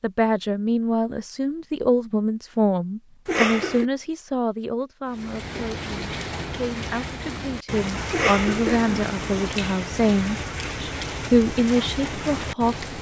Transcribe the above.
The badger meanwhile assumed the old woman's form, and as soon as he saw the old farmer approaching came out to greet him on the verandah of the little house, saying, "Who in the shape of a hawk